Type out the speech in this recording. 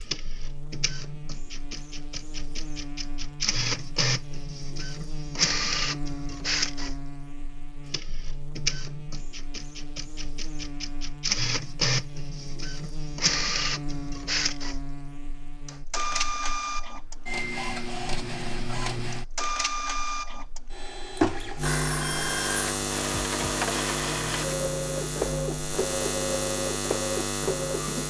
(no speech)